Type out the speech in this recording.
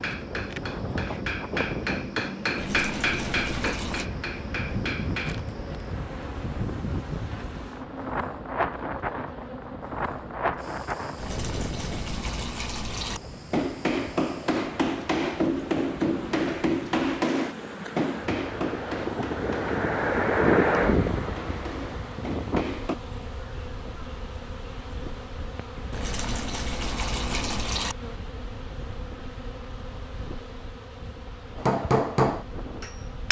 (no speech)